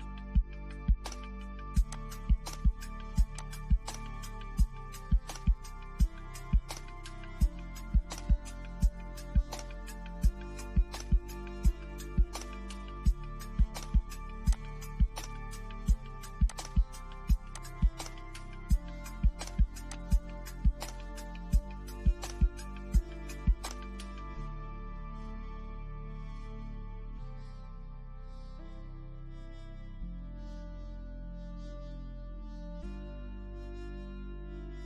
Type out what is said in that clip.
(no speech)